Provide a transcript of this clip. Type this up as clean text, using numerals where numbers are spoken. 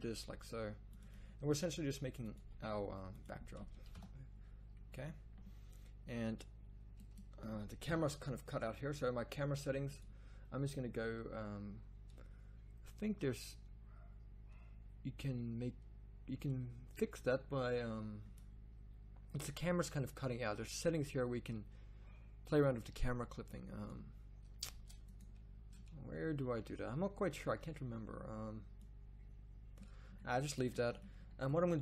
just like so. And we're essentially just making our backdrop. Okay, and the camera's kind of cut out here, so my camera settings, I'm just going to go, I think you can fix that by, it's the camera's kind of cutting out. There's settings here where we can play around with the camera clipping. Where do I do that? I'm not quite sure, I can't remember. I just leave that. What I'm going to